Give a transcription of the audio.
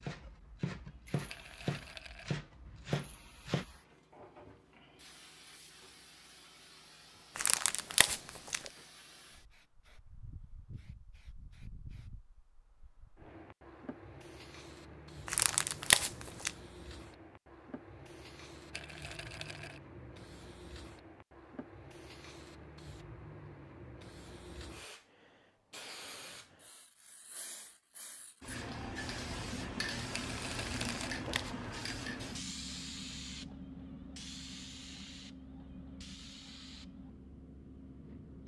(no speech)